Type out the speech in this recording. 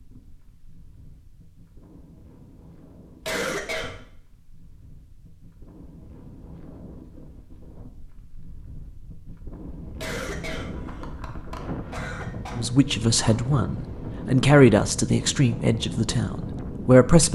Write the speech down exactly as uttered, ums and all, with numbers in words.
Which of us had won, and carried us to the extreme edge of the town, where a precipice